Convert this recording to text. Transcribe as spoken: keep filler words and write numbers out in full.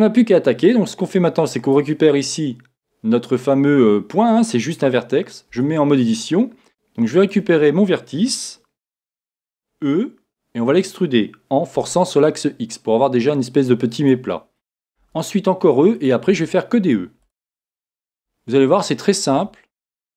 On n'a plus qu'à attaquer. Donc ce qu'on fait maintenant, c'est qu'on récupère ici notre fameux euh, point, hein, c'est juste un vertex. Je me mets en mode édition. Donc je vais récupérer mon vertice, E, et on va l'extruder en forçant sur l'axe X pour avoir déjà une espèce de petit méplat. Ensuite encore E, et après je vais faire que des E. Vous allez voir, c'est très simple.